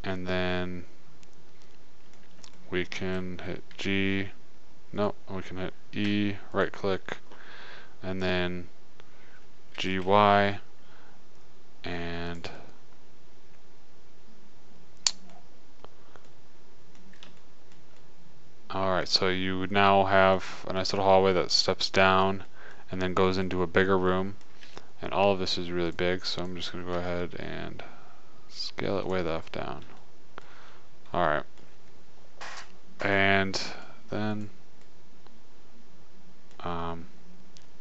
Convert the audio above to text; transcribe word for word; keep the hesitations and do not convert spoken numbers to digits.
and then we can hit G, no, we can hit E, right click, and then G Y, and alright, so you would now have a nice little hallway that steps down and then goes into a bigger room, and all of this is really big, so I'm just going to go ahead and scale it way the F down. Alright, and then um,